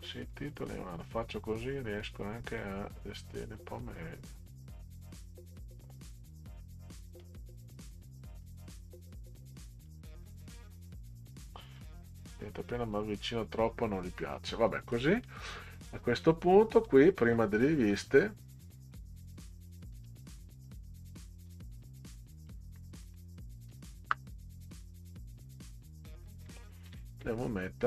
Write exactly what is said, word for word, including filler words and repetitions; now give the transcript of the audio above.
Se i titoli, ma lo faccio così, riesco anche a gestire un po' meglio. Appena mi avvicino troppo non gli piace. Vabbè, così a questo punto qui, prima delle riviste, devo mettere